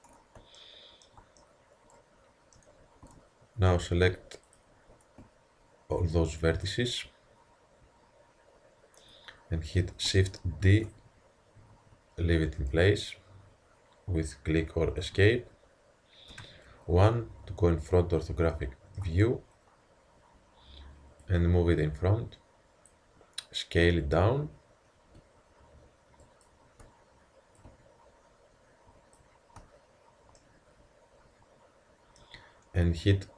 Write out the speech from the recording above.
Now select all those vertices and hit Shift D, leave it in place with click or escape. 1 to go in front orthographic view and move it in front, scale it down, and hit